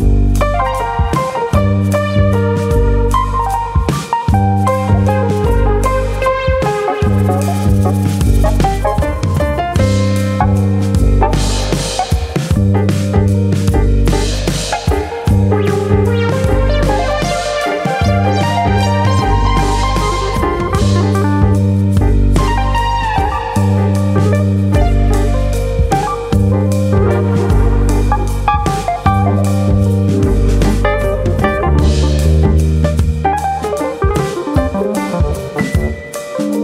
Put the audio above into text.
(no speech)